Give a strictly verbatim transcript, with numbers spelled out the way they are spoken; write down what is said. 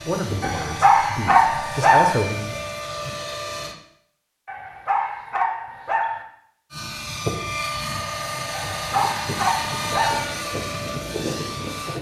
One of the boards, beef, is also in.